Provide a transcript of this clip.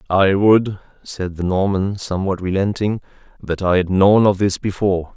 "I would," said the Norman, somewhat relenting, "that I had known of this before.